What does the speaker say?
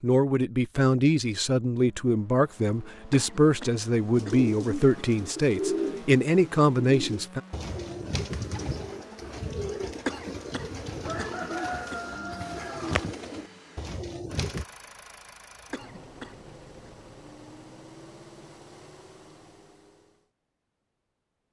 nor would it be found easy suddenly to embark them, dispersed as they would be over 13 states, in any combinations found.